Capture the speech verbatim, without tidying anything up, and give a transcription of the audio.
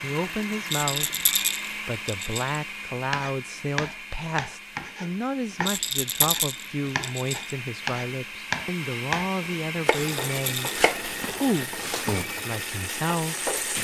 He opened his mouth, but the black cloud sailed past, and not as much as a drop of dew moistened his dry lips. And all the other brave men, who, like himself,